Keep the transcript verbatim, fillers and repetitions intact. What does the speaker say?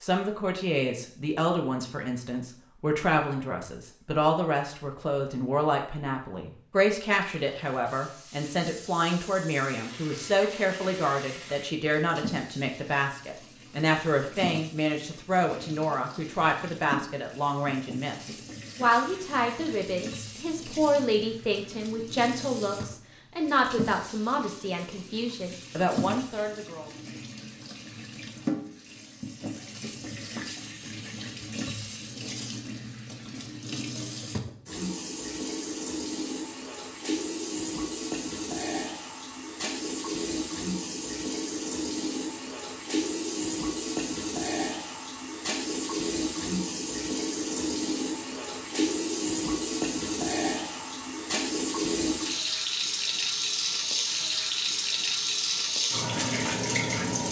Some of the courtiers, the elder ones for instance, wore traveling dresses, but all the rest were clothed in warlike panoply. Grace captured it, however, and sent it flying toward Miriam, who was so carefully guarded that she dared not attempt to make the basket, and after a feint managed to throw it to Nora, who tried for the basket at long range and missed. While he tied the ribbons, his poor lady thanked him with gentle looks, and not without some modesty and confusion. About one third of the girls...